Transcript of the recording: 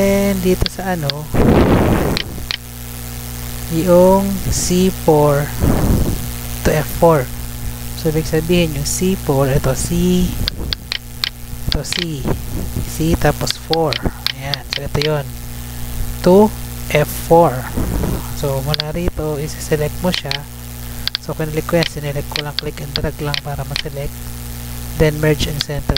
And dito sa yung C4 to F4. So ibig sabihin yung C4, ito C, ito C tapos 4. Ayan, so ito yun, to F4. So mula rito, isi-select mo siya. So click ko yan, sinelect ko lang, click and drag lang para ma-select. Then merge and center